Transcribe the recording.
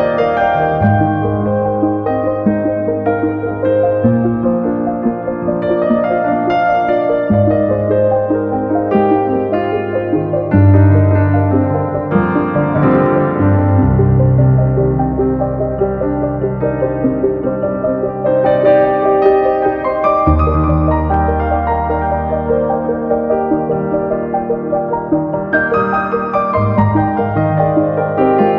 (no speech)